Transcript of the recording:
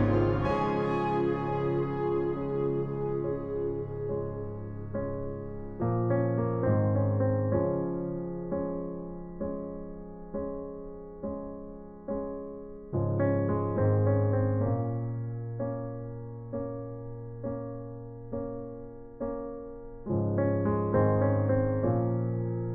(no speech)